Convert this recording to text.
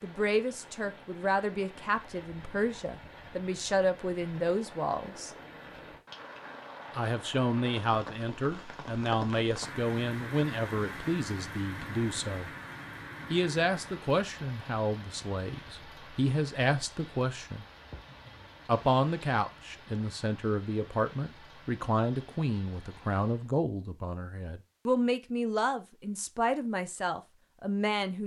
The bravest Turk would rather be a captive in Persia than be shut up within those walls. I have shown thee how to enter, and thou mayest go in whenever it pleases thee to do so. He has asked the question, howled the slaves. He has asked the question. Upon the couch in the center of the apartment reclined a queen with a crown of gold upon her head. You will make me love, in spite of myself, a man who